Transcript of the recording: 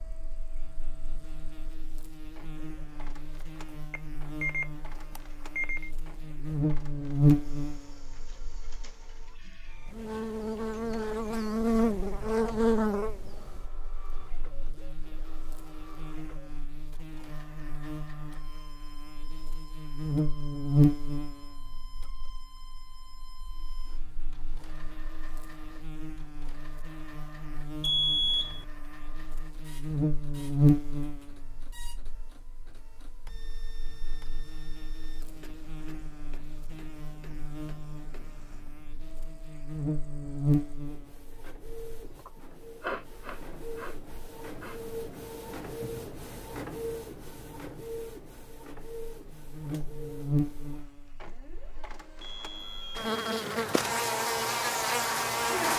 (no speech)